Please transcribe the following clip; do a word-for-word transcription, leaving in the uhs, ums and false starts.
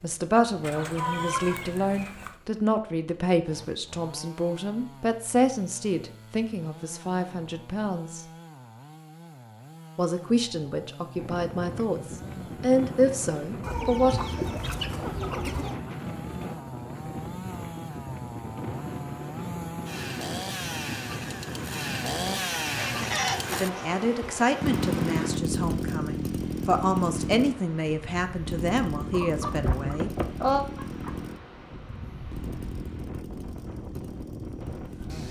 Mister Butterworth, when he was left alone, did not read the papers which Thompson brought him, but sat instead, thinking of his five hundred pounds. Was a question which occupied my thoughts, and if so, for what? An added excitement to the master's homecoming, for almost anything may have happened to them while he has been away. Oh.